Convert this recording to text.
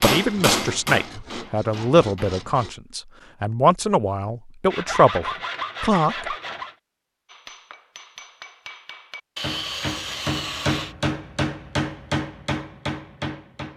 But even Mr. Snake had a little bit of conscience, and once in a while it would trouble him. Clock.